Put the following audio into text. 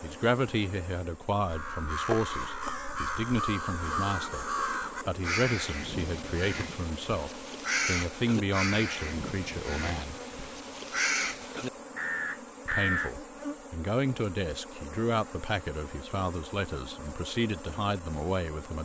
His gravity he had acquired from his horses, his dignity from his master, but his reticence he had created for himself, being a thing beyond nature in creature or man. Painful. And going to a desk, he drew out the packet of his father's letters and proceeded to hide them away with them